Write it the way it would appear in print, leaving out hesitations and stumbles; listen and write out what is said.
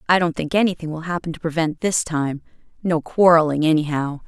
I don't think anything will happen to prevent this time. No quarreling anyhow.